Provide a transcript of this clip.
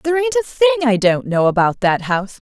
There ain't a thing I don't know about that house.